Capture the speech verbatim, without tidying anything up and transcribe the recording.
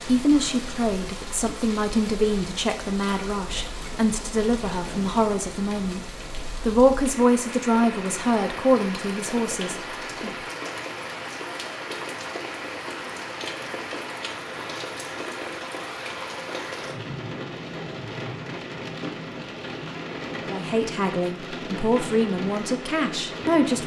Even as she prayed that something might intervene to check the mad rush and to deliver her from the horrors of the moment, the raucous voice of the driver was heard calling to his horses. I hate haggling, and poor Freeman wanted cash. No, just